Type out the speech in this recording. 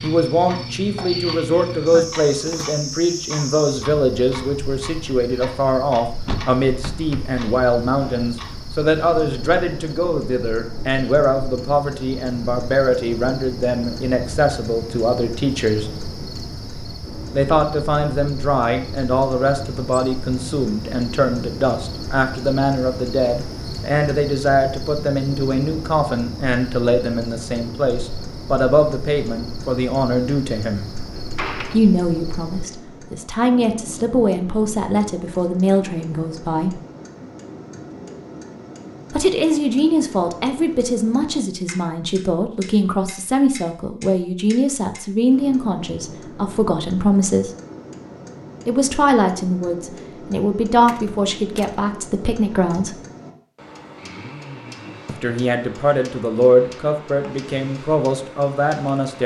He was wont chiefly to resort to those places and preach in those villages which were situated afar off, amid steep and wild mountains, so that others dreaded to go thither, and whereof the poverty and barbarity rendered them inaccessible to other teachers. They thought to find them dry, and all the rest of the body consumed and turned to dust, after the manner of the dead, and they desired to put them into a new coffin, and to lay them in the same place, but above the pavement, for the honour due to him. You know you promised. There's time yet to slip away and post that letter before the mail train goes by. But it is Eugenia's fault, every bit as much as it is mine, she thought, looking across the semicircle, where Eugenia sat serenely unconscious of forgotten promises. It was twilight in the woods, and it would be dark before she could get back to the picnic grounds. After he had departed to the Lord, Cuthbert became provost of that monastery.